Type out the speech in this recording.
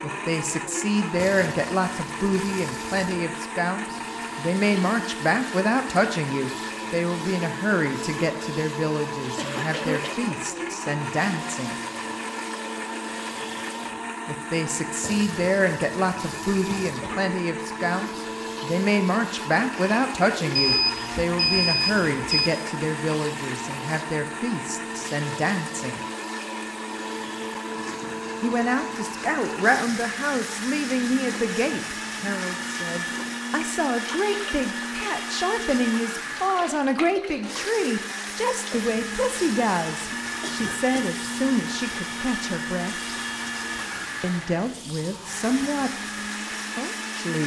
If they succeed there and get lots of booty and plenty of scalps, they may march back without touching you. They will be in a hurry to get to their villages and have their feasts and dancing. If they succeed there and get lots of booty and plenty of scalps, they may march back without touching you. They will be in a hurry to get to their villages and have their feasts and dancing. He went out to scout round the house, leaving me at the gate, Harold said. I saw a great big cat sharpening his claws on a great big tree, just the way Pussy does, she said as soon as she could catch her breath. And dealt with somewhat harshly.